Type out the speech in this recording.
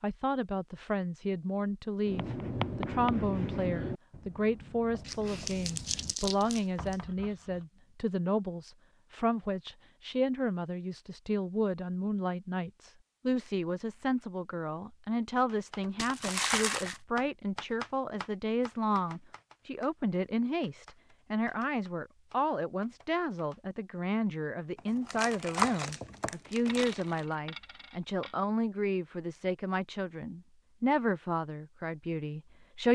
I thought about the friends he had mourned to leave, the trombone player, the great forest full of game, belonging, as Ántonia said, to the nobles, from which she and her mother used to steal wood on moonlight nights. Lucy was a sensible girl, and until this thing happened she was as bright and cheerful as the day is long. She opened it in haste, and her eyes were all at once dazzled at the grandeur of the inside of the room. A few years of my life, and shall only grieve for the sake of my children. Never, father, cried Beauty, shall